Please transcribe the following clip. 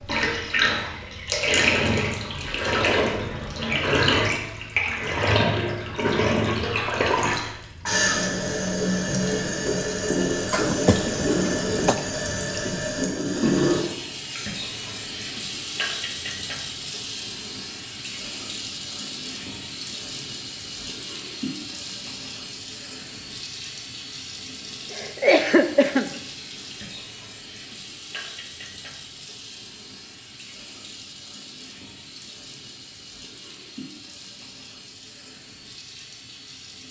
(no speech)